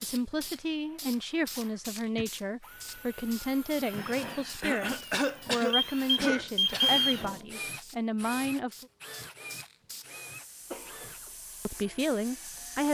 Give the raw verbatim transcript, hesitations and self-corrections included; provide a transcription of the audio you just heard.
The simplicity and cheerfulness of her nature, her contented and grateful spirit, were a recommendation to everybody, and a mine of be feeling.